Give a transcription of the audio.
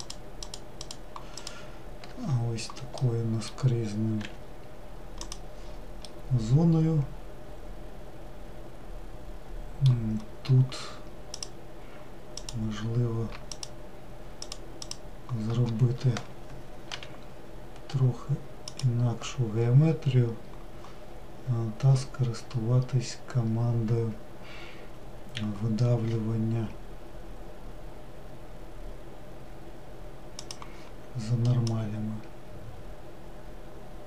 Ось такою наскрізною зоною. Тут можливо зробити трохи інакшу геометрію та скористуватись командою видавлювання за нормалями.